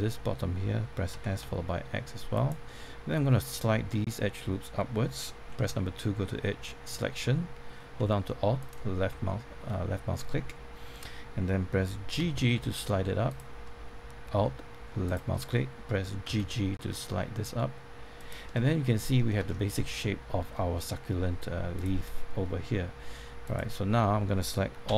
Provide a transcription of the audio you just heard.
this bottom here, press S followed by X as well. Then I'm going to slide these edge loops upwards. Press number 2, go to edge selection, hold down to Alt, left mouse click, and then press GG to slide it up. Alt, left mouse click, press GG to slide this up, and then you can see we have the basic shape of our succulent leaf over here. Right, so now I'm going to select all